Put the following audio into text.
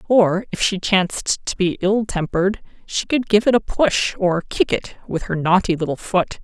Or, if she chanced to be ill-tempered, she could give it a push or kick it with her naughty little foot.